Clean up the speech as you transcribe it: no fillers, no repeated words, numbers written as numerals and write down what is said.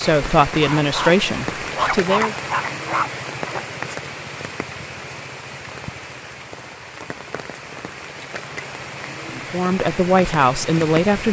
So thought the administration. To their formed at the White House in the late afternoon.